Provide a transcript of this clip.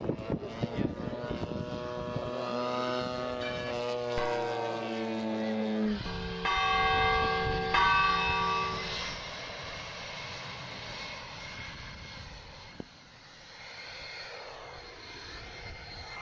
(no speech)